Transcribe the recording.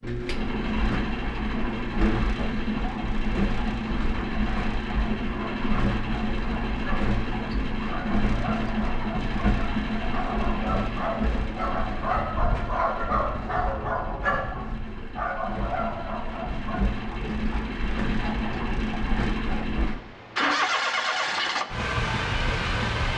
(no speech)